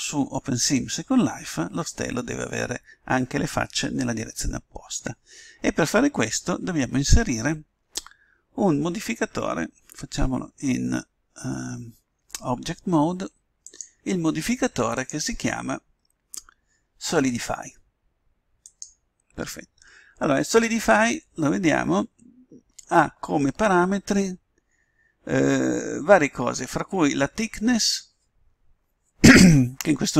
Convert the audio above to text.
su OpenSim Second Life lo stelo deve avere anche le facce nella direzione opposta. E per fare questo dobbiamo inserire un modificatore, facciamolo in Object Mode, il modificatore che si chiama Solidify. Perfetto. Allora, il Solidify, lo vediamo, ha come parametri varie cose, fra cui la thickness, che in questo